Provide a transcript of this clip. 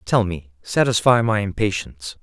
Tell me, satisfy my impatience.